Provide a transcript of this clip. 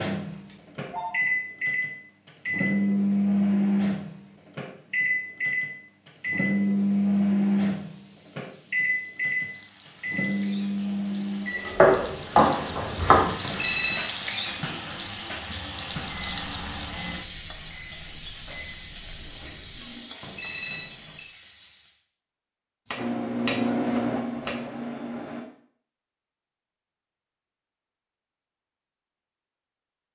(no speech)